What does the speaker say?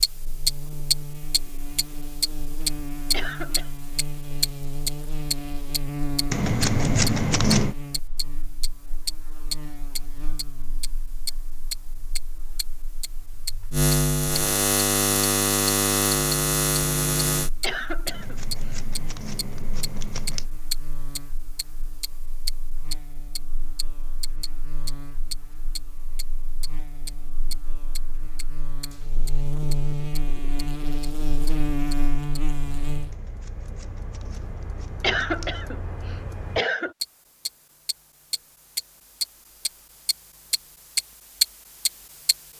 (no speech)